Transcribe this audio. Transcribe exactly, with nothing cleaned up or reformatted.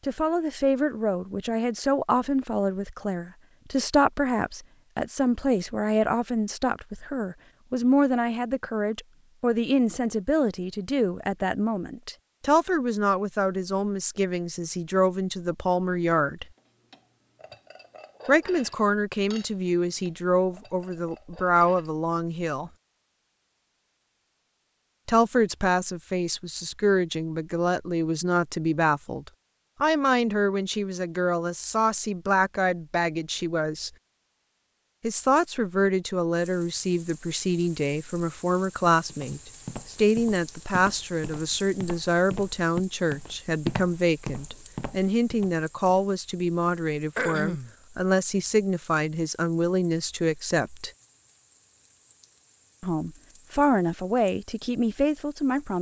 to follow the favourite road which I had so often followed with Clara. To stop, perhaps, at some place where I had often stopped with her, was more than I had the courage or the insensibility to do at that moment. Telford was not without his own misgivings as he drove into the Palmer yard. Reichman's Corner came into view as he drove over the brow of a long hill. Telford's passive face was discouraging, but Galletly was not to be baffled. "I mind her when she was a girl, a saucy, black-eyed baggage she was." His thoughts reverted to a letter received the preceding day from a former classmate, stating that the pastorate of a certain desirable town church had become vacant, and hinting that a call was to be moderated for him unless he signified his unwillingness to accept. Home, far enough away to keep me faithful to my promise.